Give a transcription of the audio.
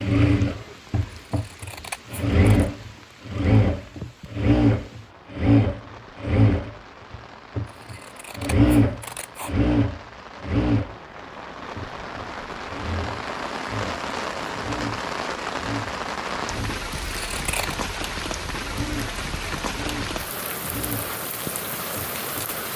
(no speech)